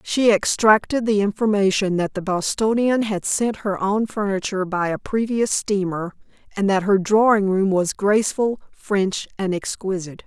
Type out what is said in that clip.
She extracted the information that the Bostonian had sent her own furniture by a previous steamer and that her drawing room was graceful, French, and exquisite.